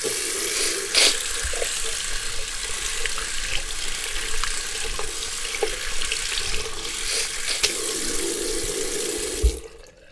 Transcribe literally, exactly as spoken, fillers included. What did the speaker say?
(no speech)